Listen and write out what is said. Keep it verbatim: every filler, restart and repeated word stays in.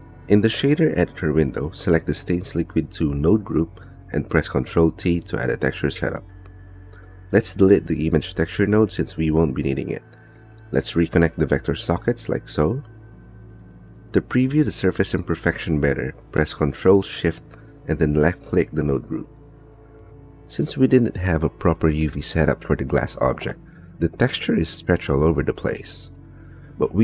In the Shader Editor window, select the Stains Liquid two node group and press control T to add a texture setup. Let's delete the image texture node since we won't be needing it. Let's reconnect the vector sockets like so. To preview the surface imperfection better, press control shift and then left-click the node group. Since we didn't have a proper U V setup for the glass object, the texture is stretched all over the place. But we